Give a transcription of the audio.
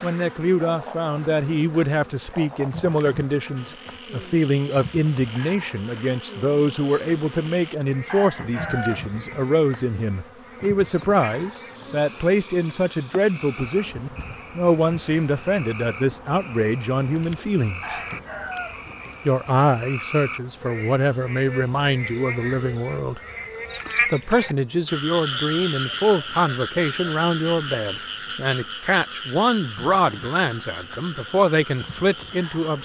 When Nekhludoff found that he would have to speak in similar conditions, a feeling of indignation against those who were able to make and enforce these conditions arose in him. He was surprised that, placed in such a dreadful position, no one seemed offended at this outrage on human feelings. Your eye searches for whatever may remind you of the living world. The personages of your dream in full convocation round your bed, and catch one broad glance at them before they can flit into obscurity.